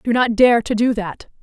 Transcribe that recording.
Do not dare to do that.